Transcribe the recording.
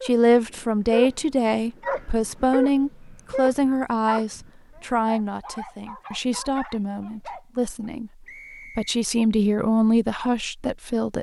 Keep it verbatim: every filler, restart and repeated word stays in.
She lived from day to day, postponing, closing her eyes, trying not to think. She stopped a moment, listening, but she seemed to hear only the hush that filled it.